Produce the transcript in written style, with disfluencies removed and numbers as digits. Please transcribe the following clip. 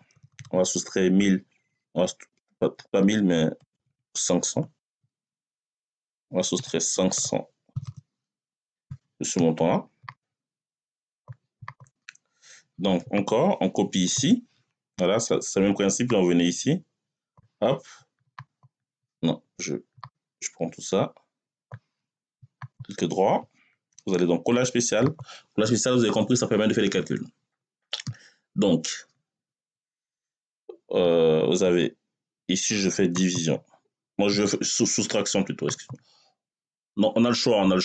On va soustraire 1000, pas 1000, mais 500. On va soustraire 500 de ce montant-là. Donc, encore, on copie ici. Voilà, c'est le même principe. On venait ici. Hop. Non, je prends tout ça. Clic droit. Vous allez dans collage spécial. Collage spécial, vous avez compris, ça permet de faire les calculs. Donc, vous avez ici, je fais division. Moi, je fais soustraction plutôt, excusez-moi. Non, on a le choix,